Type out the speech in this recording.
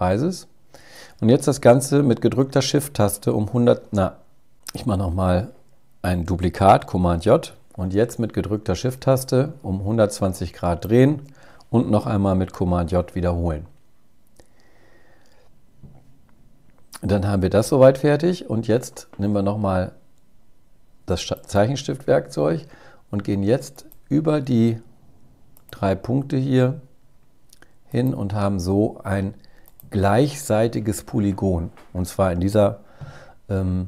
Kreises. Und jetzt das Ganze mit gedrückter Shift-Taste um 100, ich mache nochmal ein Duplikat, Command J, und jetzt mit gedrückter Shift-Taste um 120 Grad drehen und noch einmal mit Command J wiederholen. Dann haben wir das soweit fertig und jetzt nehmen wir nochmal das Zeichenstiftwerkzeug und gehen jetzt über die 3 Punkte hier hin und haben so ein gleichseitiges Polygon. Und zwar in dieser